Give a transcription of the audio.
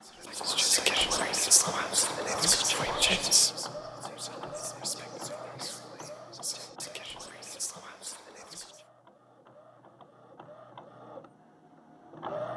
(no speech)